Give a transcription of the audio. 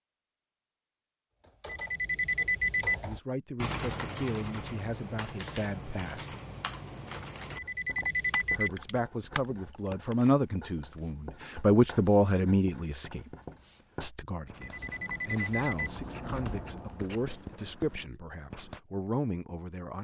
He's right to respect the feeling which he has about his sad past. Herbert's back was covered with blood from another contused wound, by which the ball had immediately escaped, to guard against. And now 6 convicts of the worst description, perhaps, were roaming over their